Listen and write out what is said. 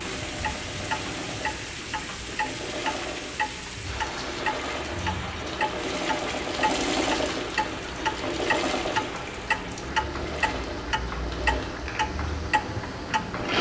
(no speech)